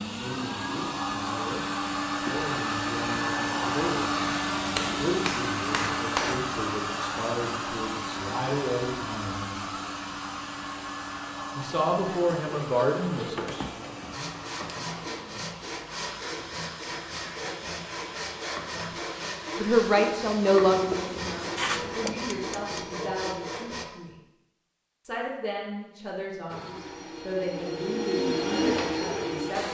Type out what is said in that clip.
그러면은 He saw before him a garden which But her right shall no longer be denied. For you yourself will die in truth to me. Sight of them in each other's arms, though they may wound and injure each other in severance.